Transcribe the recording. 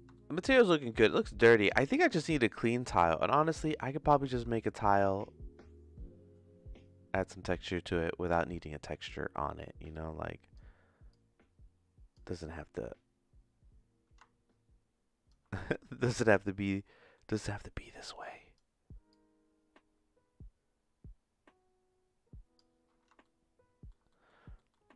The material's looking good. It looks dirty. I think I just need a clean tile. And honestly, I could probably just make a tile, add some texture to it without needing a texture on it. You know, like, doesn't have to be this way.